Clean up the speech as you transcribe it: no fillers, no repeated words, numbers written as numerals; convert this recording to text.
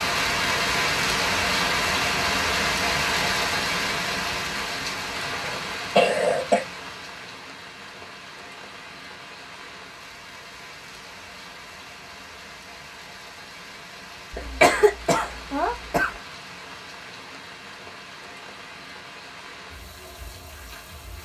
(no speech)